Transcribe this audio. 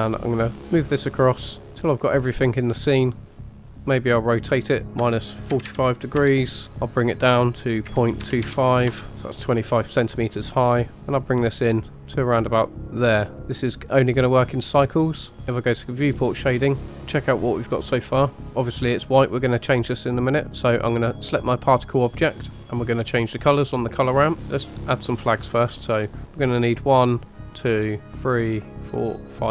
And I'm going to move this across till I've got everything in the scene. Maybe I'll rotate it minus 45 degrees. I'll bring it down to 0.25, so that's 25 centimeters high, and I'll bring this in to around about there. This is only going to work in cycles. If I go to viewport shading, check out what we've got so far. Obviously it's white, we're going to change this in a minute, so I'm going to select my particle object and we're going to change the colours on the colour ramp. Let's add some flags first, so we're going to need 1, 2, 3, 4, 5.